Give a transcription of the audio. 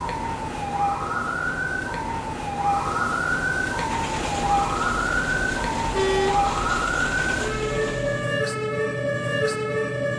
(no speech)